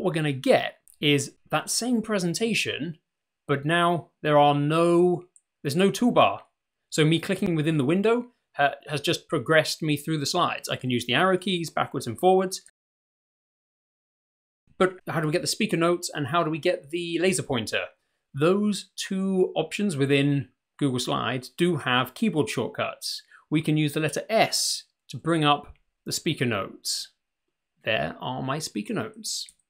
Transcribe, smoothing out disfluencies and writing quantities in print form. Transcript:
What we're going to get is that same presentation, but now there's no toolbar. So me clicking within the window has just progressed me through the slides. I can use the arrow keys backwards and forwards. But how do we get the speaker notes and how do we get the laser pointer? Those two options within Google Slides do have keyboard shortcuts. We can use the letter S to bring up the speaker notes. There are my speaker notes.